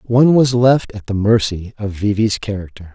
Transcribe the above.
one was left at the mercy of Vivi's character.